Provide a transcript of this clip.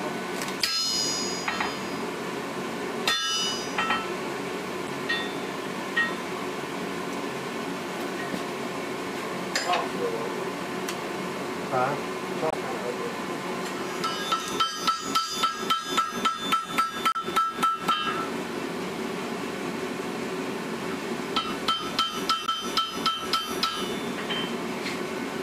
(no speech)